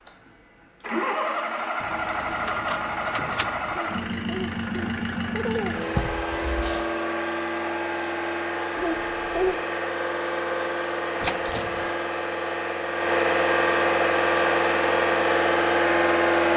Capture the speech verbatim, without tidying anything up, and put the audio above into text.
(no speech)